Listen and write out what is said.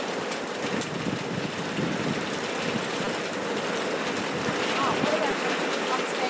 (no speech)